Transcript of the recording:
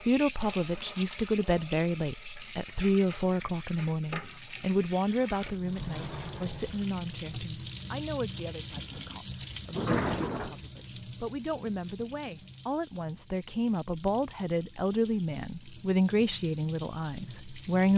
Fyodor Pavlovitch used to go to bed very late, at 3 or 4 o'clock in the morning, and would wander about the room at night or sit in an armchair thinking. "I know it's the other side of the copse," observed Fyodor Pavlovitch, "but we don't remember the way." All at once there came up a bald-headed elderly man with ingratiating little eyes, wearing